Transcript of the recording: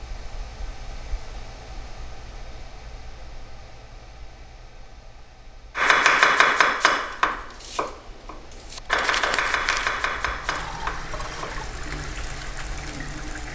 (no speech)